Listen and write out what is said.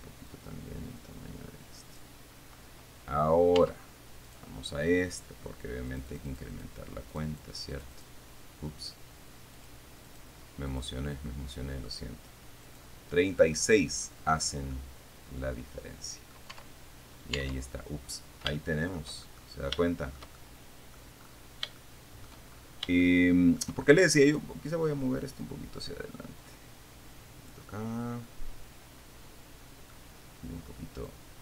También el tamaño de este. Ahora vamos a este, porque obviamente hay que incrementar la cuenta, ¿cierto? Ups, me emocioné, lo siento. 36 hacen la diferencia. Y ahí está, ups, ahí tenemos, ¿se da cuenta? ¿Por qué le decía yo? Quizá voy a mover esto un poquito hacia adelante. Acá. Y un poquito